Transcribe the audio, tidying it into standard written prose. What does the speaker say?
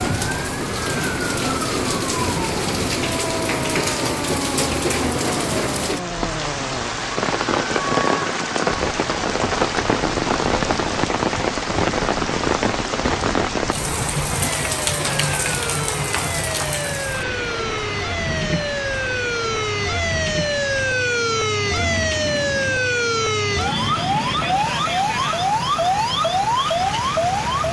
(no speech)